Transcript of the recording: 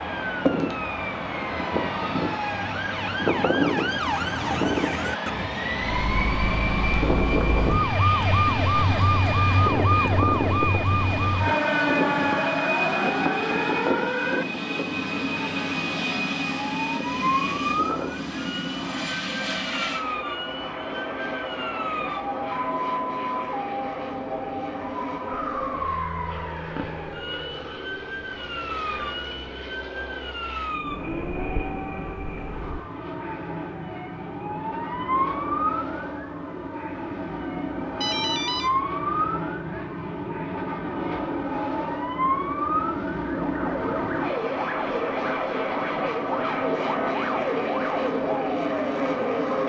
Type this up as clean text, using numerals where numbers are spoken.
(no speech)